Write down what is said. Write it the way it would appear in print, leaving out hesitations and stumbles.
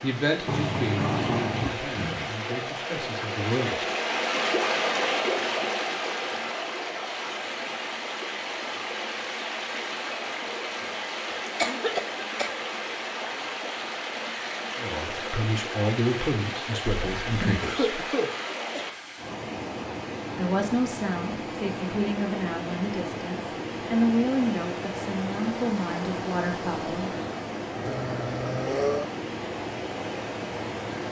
The advantage of being a human companion in the greater stresses of the world. Or to punish all their opponents as rebels and traitors. There was no sound save the hooting of an owl in the distance and the wailing note of some mournful minded waterfowl.